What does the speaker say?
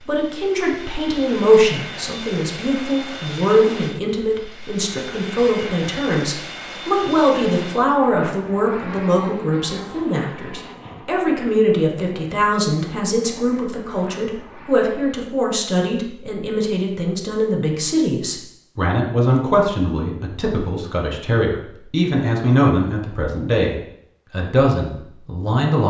but a kindred painting in motion, something as beautiful and worthy and intimate in strictly photoplay terms, might well be the flower of the work of the local groups of film actors. Every community of 50,000 has its group of the cultured who have heretofore studied and imitated things done in the big cities. Rannet was unquestionably a typical Scottish Terrier, even as we know them at the present day. A dozen, line to line,